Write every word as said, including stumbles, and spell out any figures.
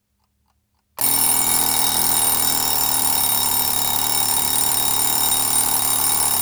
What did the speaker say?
(no speech)